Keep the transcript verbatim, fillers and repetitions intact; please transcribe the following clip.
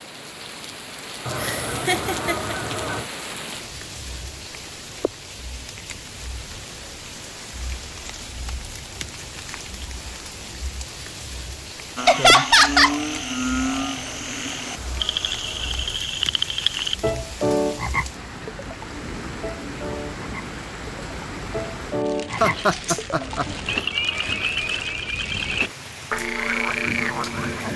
Ha ha ha ha.